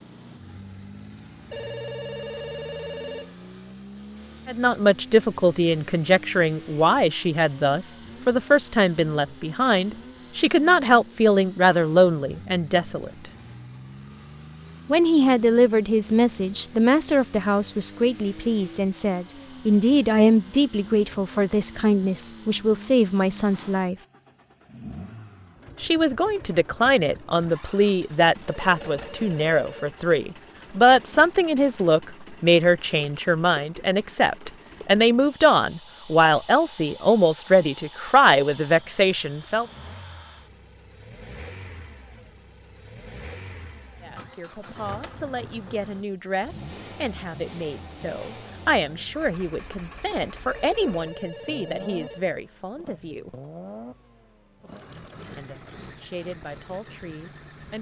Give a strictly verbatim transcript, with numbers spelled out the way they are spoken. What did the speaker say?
Had not much difficulty in conjecturing why she had thus, for the first time, been left behind, she could not help feeling rather lonely and desolate. When he had delivered his message, the master of the house was greatly pleased and said, "Indeed, I am deeply grateful for this kindness, which will save my son's life." She was going to decline it on the plea that the path was too narrow for three, but something in his look made her change her mind and accept, and they moved on, while Elsie, almost ready to cry with vexation, felt... Ask your papa to let you get a new dress and have it made so. I am sure he would consent, for anyone can see that he is very fond of you. And shaded by tall trees,